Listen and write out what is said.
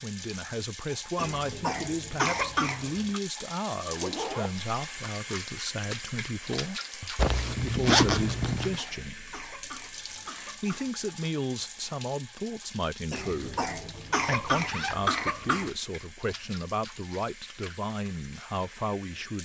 When dinner has oppressed one, I think it is perhaps the gloomiest hour which turns out of the sad 24. It also is digestion. Methinks at meals some odd thoughts might intrude, and conscience ask a curious sort of question about the right divine, how far we should